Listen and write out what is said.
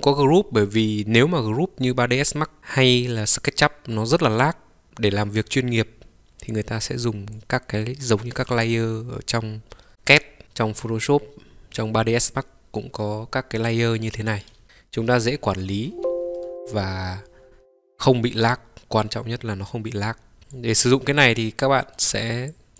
có group, bởi vì nếu mà group như 3ds Max hay là SketchUp nó rất là lag, để làm việc chuyên nghiệp thì người ta sẽ dùng các cái giống như các layer ở trong CAD, trong Photoshop, trong 3ds Max cũng có các cái layer như thế này. Chúng ta dễ quản lý và không bị lag, quan trọng nhất là nó không bị lag. Để sử dụng cái này thì các bạn sẽ